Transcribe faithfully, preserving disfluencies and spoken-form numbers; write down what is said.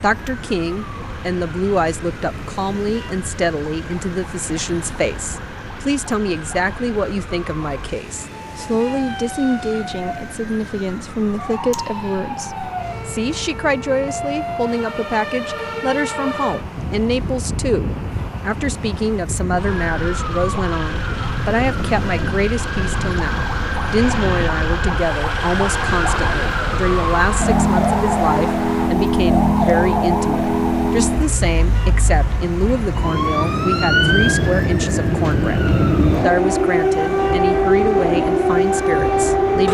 Doctor King and the blue eyes looked up calmly and steadily into the physician's face. Please tell me exactly what you think of my case. Slowly disengaging its significance from the thicket of words. See, she cried joyously, holding up a package. Letters from home. In Naples, too. After speaking of some other matters, Rose went on. But I have kept my greatest peace till now. Dinsmore and I were together almost constantly during the last six months of his life and became very intimate. Just the same, except in lieu of the cornmeal, we had three square inches of cornbread. That was granted, and he hurried away in fine spirits, leaving